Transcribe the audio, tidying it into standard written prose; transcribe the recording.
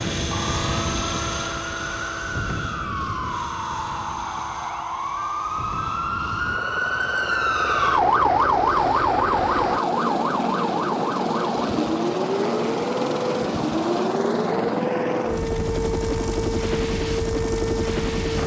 (no speech)